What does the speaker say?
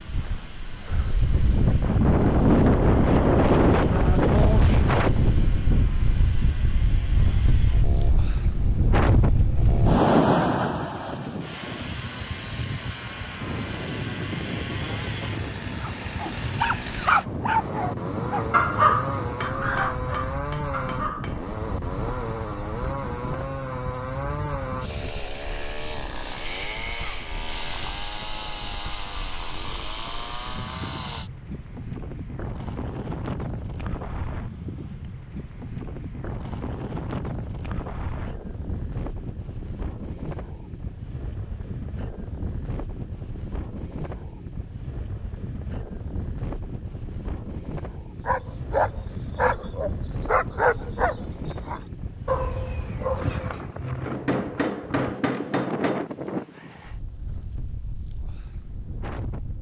(no speech)